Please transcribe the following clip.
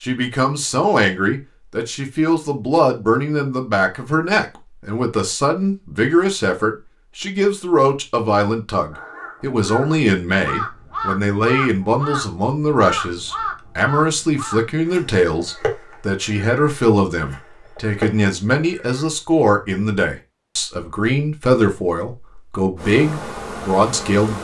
She becomes so angry that she feels the blood burning in the back of her neck, and with a sudden, vigorous effort, she gives the roach a violent tug. It was only in May, when they lay in bundles among the rushes, amorously flickering their tails, that she had her fill of them, taking as many as a score in the day. Of green feather foil go big, broad-scaled